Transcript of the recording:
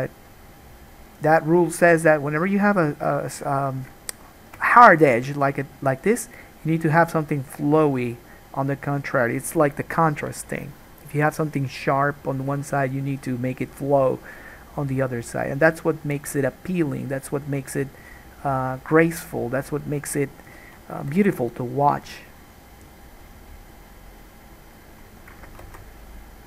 that rule says that whenever you have a hard edge like this, you need to have something flowy on the contrary. It's like the contrast thing. If you have something sharp on one side, you need to make it flow on the other side, and that's what makes it appealing. That's what makes it graceful. That's what makes it beautiful to watch.